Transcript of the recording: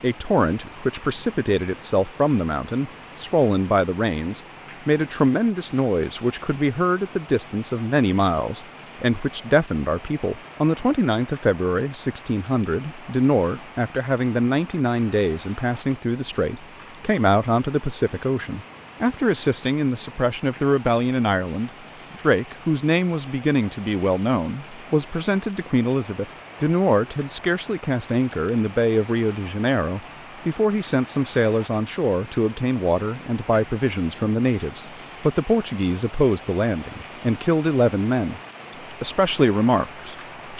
A torrent, which precipitated itself from the mountain, swollen by the rains, made a tremendous noise which could be heard at the distance of many miles, and which deafened our people. On the 29th of February, 1600, De Noort, after having been 99 days in passing through the strait, came out onto the Pacific Ocean. After assisting in the suppression of the rebellion in Ireland, Drake, whose name was beginning to be well known, was presented to Queen Elizabeth. De Noort had scarcely cast anchor in the Bay of Rio de Janeiro before he sent some sailors on shore to obtain water and to buy provisions from the natives. But the Portuguese opposed the landing, and killed 11 men. Especially remarks,